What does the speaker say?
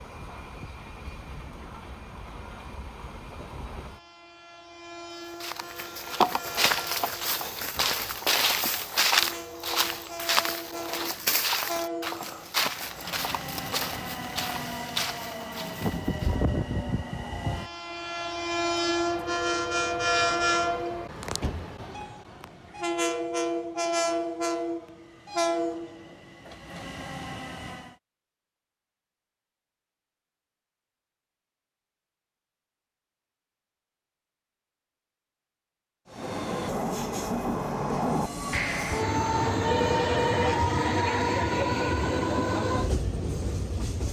(no speech)